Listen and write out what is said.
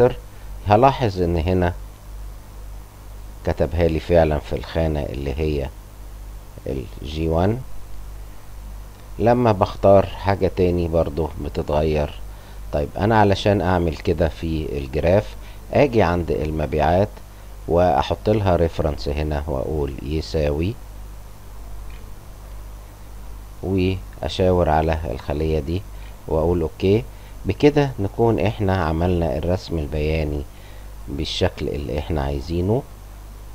هلاحظ ان هنا كتبها لي فعلا في الخانة اللي هي الG1. لما بختار حاجة تاني برضو بتتغير. طيب انا علشان اعمل كده في الجراف اجي عند المبيعات واحط لها ريفرنس هنا واقول يساوي، واشاور على الخلية دي واقول اوكي. بكده نكون احنا عملنا الرسم البياني بالشكل اللي احنا عايزينه.